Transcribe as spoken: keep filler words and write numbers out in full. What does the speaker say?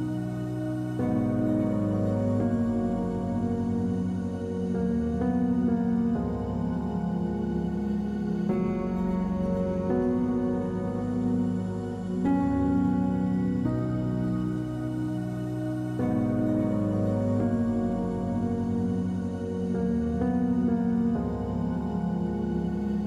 (no speech)